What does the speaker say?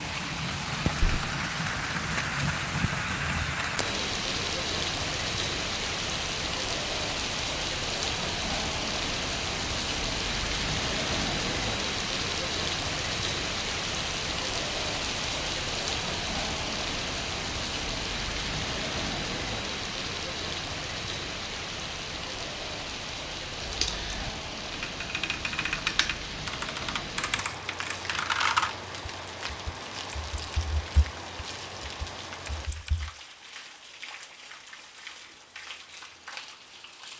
(no speech)